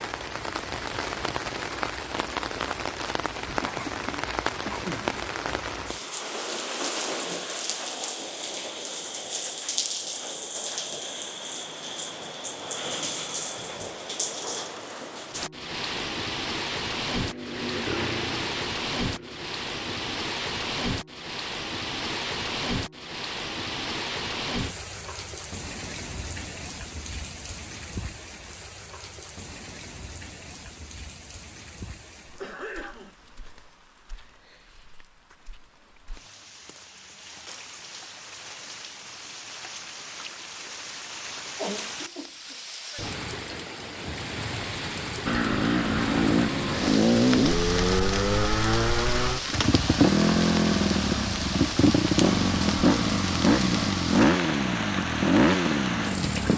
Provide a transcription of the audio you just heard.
(no speech)